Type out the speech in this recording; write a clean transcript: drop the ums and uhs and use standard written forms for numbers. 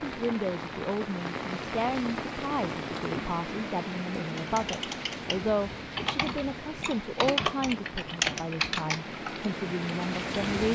windows of the old maid to be staring in surprise at the gay party gathering in the hill above it, although it should have been accustomed to all kinds of picnics by this time, considering the number 7 reindeer.